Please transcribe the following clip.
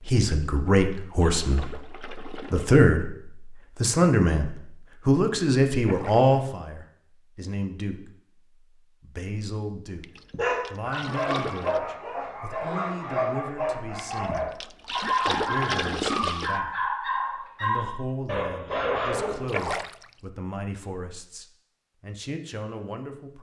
He's a great horseman. The third, the slender man, who looks as if he were all fire, is named Duke. Basil Duke, lying down the gorge, with only the river to be seen. The rivers came back, and the whole land was clothed with the mighty forests, and she had shown a wonderful